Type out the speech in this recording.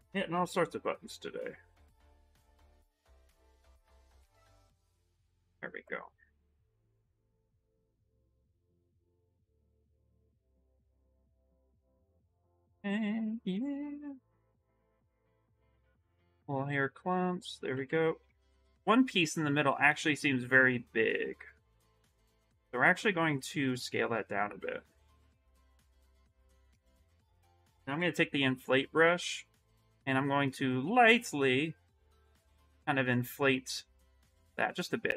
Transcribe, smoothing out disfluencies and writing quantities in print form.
Hitting all sorts of buttons today. There we go. And yeah. All hair clumps. There we go. One piece in the middle actually seems very big. So we're actually going to scale that down a bit. Now I'm going to take the inflate brush, and I'm going to lightly kind of inflate that just a bit.